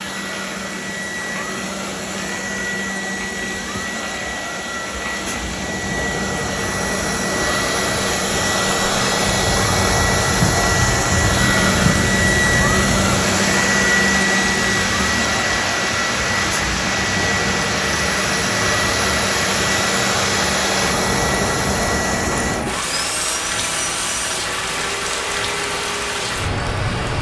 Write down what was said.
(no speech)